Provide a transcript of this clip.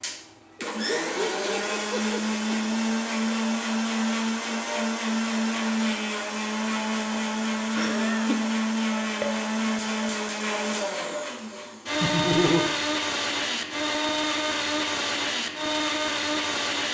(no speech)